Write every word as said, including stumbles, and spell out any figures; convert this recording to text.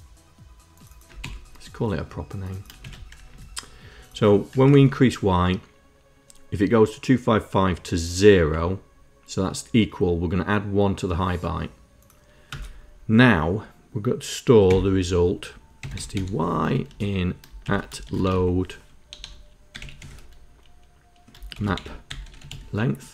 Let's call it a proper name. So when we increase y, if it goes to two fifty-five to zero, so that's equal, we're going to add one to the high byte. Now we've got to store the result sty in at load map length.